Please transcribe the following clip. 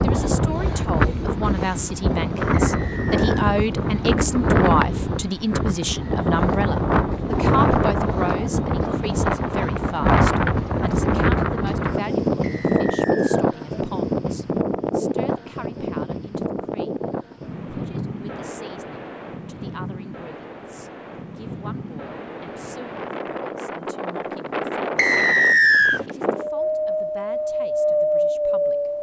There is a story told of one of our city bankers, that he owed an excellent wife to the interposition of an umbrella. The carp both grows and increases very fast, and is accounted the most valuable of all fish for the stocking of ponds. Stir the curry powder into the cream. Put it with the seasoning to the other ingredients. Give one boil and pursue it with praise until mocking will fall away. It is the fault of the bad taste of the British public